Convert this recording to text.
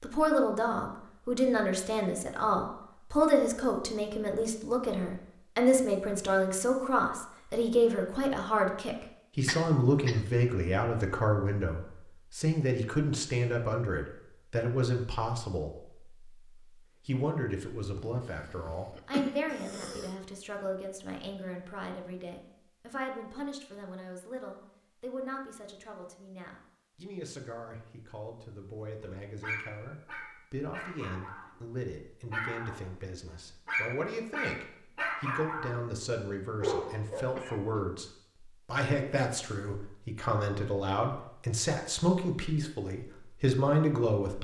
The poor little dog, who didn't understand this at all, pulled at his coat to make him at least look at her, and this made Prince Darling so cross that he gave her quite a hard kick. He saw him looking vaguely out of the car window, saying that he couldn't stand up under it, that it was impossible. He wondered if it was a bluff after all. I am very unhappy to have to struggle against my anger and pride every day. If I had been punished for them when I was little, they would not be such a trouble to me now. Give me a cigar, he called to the boy at the magazine counter, bit off the end, lit it, and began to think business. Well, what do you think? He gulped down the sudden reversal and felt for words. By heck, that's true, he commented aloud, and sat smoking peacefully, his mind aglow with